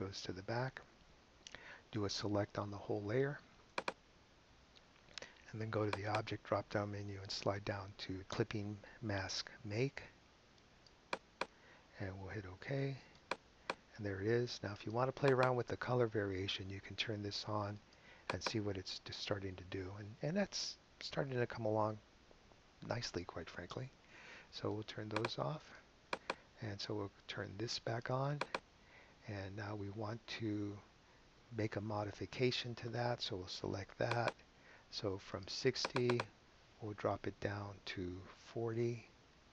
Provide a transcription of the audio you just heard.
goes to the back. Do a select on the whole layer, and then go to the object drop-down menu and slide down to clipping mask make, and we'll hit OK, and there it is. Now if you want to play around with the color variation, you can turn this on and see what it's starting to do, and that's starting to come along nicely, quite frankly. So we'll turn those off, and so we'll turn this back on, and now we want to make a modification to that, so we'll select that. So from 60 we'll drop it down to 40,